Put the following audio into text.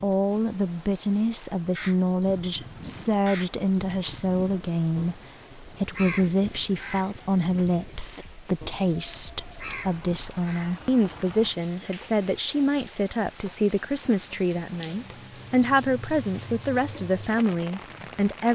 All the bitterness of this knowledge surged into her soul again. It was as if she felt on her lips the taste of dishonor. Jean's physician had said that she might sit up to see the Christmas tree that night and have her presents with the rest of the family, and